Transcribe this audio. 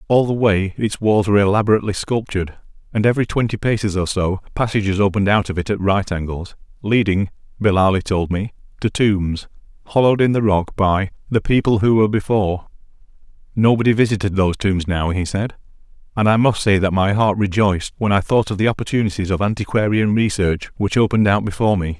All the way, its walls were elaborately sculptured, and every 20 paces or so, passages opened out of it at right angles, leading, Bilali told me, to tombs, hollowed in the rock by the people who were before. Nobody visited those tombs now, he said, and I must say that my heart rejoiced when I thought of the opportunities of antiquarian research which opened out before me.